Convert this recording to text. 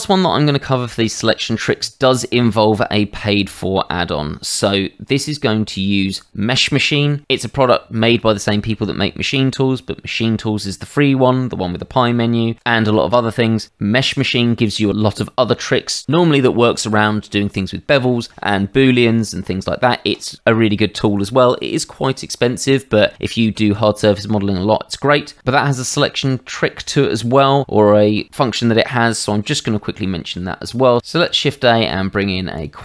one that I'm going to cover for these selection tricks does involve a paid-for add-on. So this is going to use Mesh Machine. It's a product made by the same people that make Machine Tools, but Machine Tools is the free one, the one with the pie menu, and a lot of other things. Mesh Machine gives you a lot of other tricks, normally that works around doing things with bevels and booleans and things like that. It's a really good tool as well. It is quite expensive, but if you do hard surface modeling a lot, it's great. But that has a selection trick to it as well, or a function that it has, so I'm just going to quickly mention that as well. So let's Shift A and bring in a